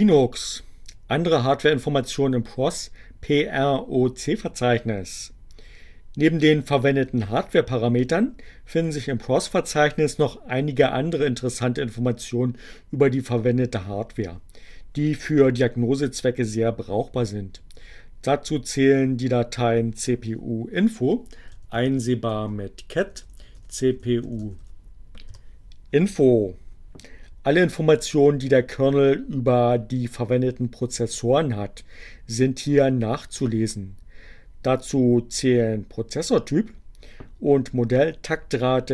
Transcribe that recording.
Linux. Andere Hardwareinformationen im PROC-Verzeichnis. Neben den verwendeten Hardware-Parametern finden sich im PROC-Verzeichnis noch einige andere interessante Informationen über die verwendete Hardware, die für Diagnosezwecke sehr brauchbar sind. Dazu zählen die Dateien CPU-Info, einsehbar mit cat, CPU-Info. Alle Informationen, die der Kernel über die verwendeten Prozessoren hat, sind hier nachzulesen. Dazu zählen Prozessortyp und Modell, Taktrate,